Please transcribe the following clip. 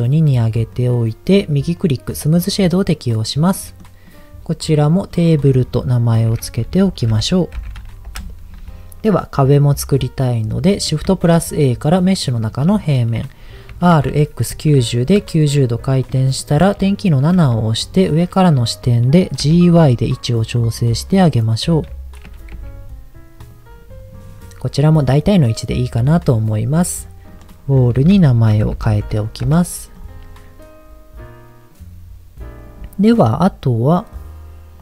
2に上げておいて、右クリック、スムーズシェードを適用します。こちらもテーブルと名前を付けておきましょう。では壁も作りたいので、Shift+A からメッシュの中の平面、RX90 で90度回転したら、点キーの7を押して上からの視点で GY で位置を調整してあげましょう。こちらも大体の位置でいいかなと思います。ウォールに名前を変えておきます。では、あとは、